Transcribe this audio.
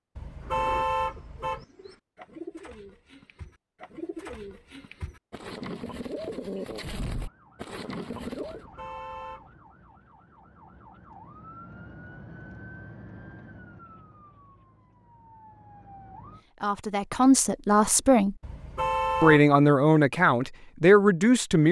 After their concert last spring, operating on their own account, they are reduced to